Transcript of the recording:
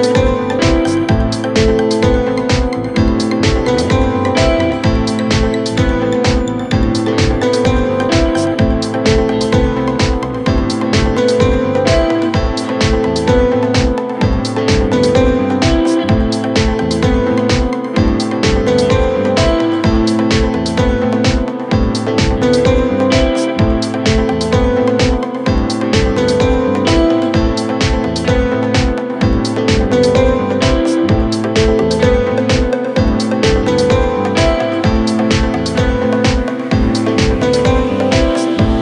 (no speech)